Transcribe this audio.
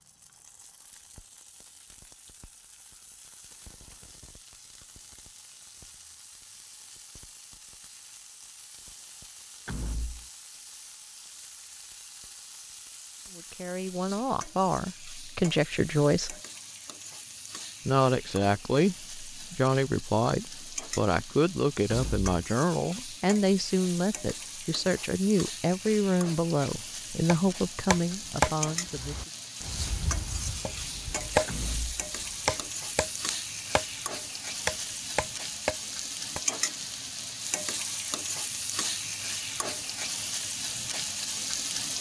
Would carry one off, or conjectured Joyce. Not exactly, Johnny replied, but I could look it up in my journal. And they soon left it to search anew every room below in the hope of coming upon the missing.